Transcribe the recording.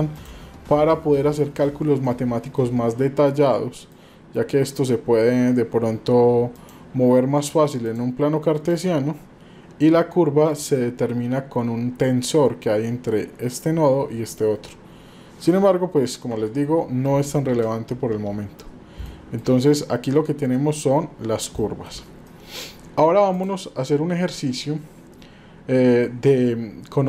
para poder hacer cálculos matemáticos más detallados, ya que esto se puede de pronto mover más fácil en un plano cartesiano, y la curva se determina con un tensor que hay entre este nodo y este otro. Sin embargo, pues como les digo, no es tan relevante por el momento. Entonces aquí lo que tenemos son las curvas. Ahora vámonos a hacer un ejercicio de conocer